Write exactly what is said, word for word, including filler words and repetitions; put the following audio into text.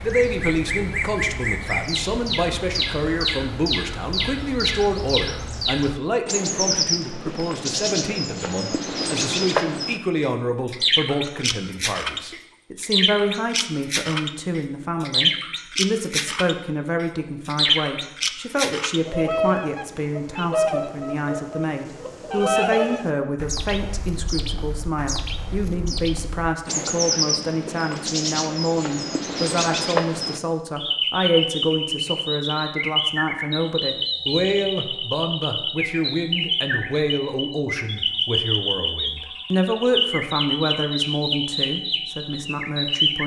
The Navy policeman, Constable McFadden, summoned by special courier from Boomerstown, quickly restored order, and with lightning promptitude proposed the seventeenth of the month as a solution equally honourable for both contending parties. It seemed very high to me for only two in the family. Elizabeth spoke in a very dignified way. She felt that she appeared quite the experienced housekeeper in the eyes of the maid, who was surveying her with a faint, inscrutable smile. "You needn't be surprised to be called most any time between now and morning, as I told Mister Salter, I ain't a-going to suffer as I did last night for nobody." Wail, Bonba, with your wind, and wail, O ocean, with your whirlwind. "Never worked for a family where there is more than two," said Miss McMurtry.